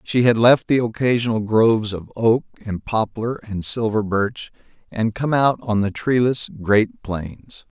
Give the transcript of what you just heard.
She had left the occasional groves of oak and poplar and silver birch and come out on the treeless Great Plains.